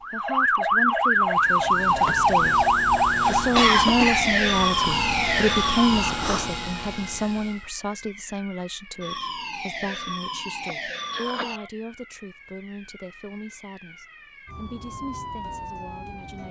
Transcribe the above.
Her heart was wonderfully light as she went upstairs. The sorrow was no less in reality, but it became less oppressive in having someone in precisely the same relation to it as that in which she stood. Or the idea of the truth glimmer into their filmy sadness, and be dismissed thence as a wild imagination.